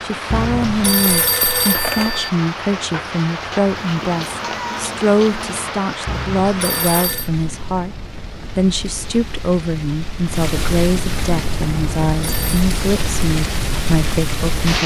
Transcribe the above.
She fell on her knees and snatching the kerchief from her throat and breast, strove to staunch the blood that welled from his heart. Then she stooped over him and saw the glaze of death in his eyes, and his lips moved, my faithful companion.